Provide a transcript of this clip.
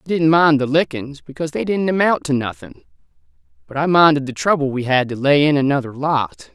Didn't mind the lickings because they didn't amount to nothing. But I minded the trouble we had to lay in another lot.